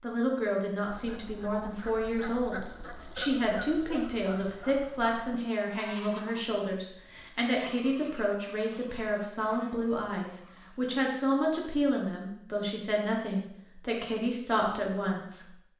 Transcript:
The little girl did not seem to be more than 4 years old. She had 2 pigtails of thick flaxen hair hanging over her shoulders, and at Katy's approach raised a pair of solemn blue eyes, which had so much appeal in them, though she said nothing, that Katy stopped at once.